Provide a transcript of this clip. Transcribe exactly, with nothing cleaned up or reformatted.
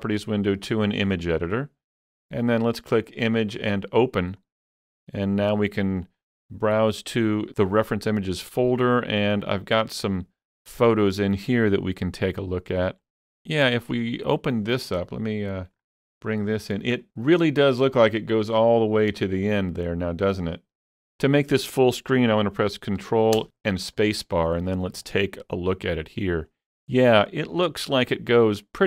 Properties window to an image editor. And then let's click Image and Open. And now we can browse to the reference images folder, and I've got some photos in here that we can take a look at. Yeah, if we open this up, let me uh, bring this in. It really does look like it goes all the way to the end there now, doesn't it? To make this full screen, I want to press Control and Spacebar, and then let's take a look at it here. Yeah, it looks like it goes pretty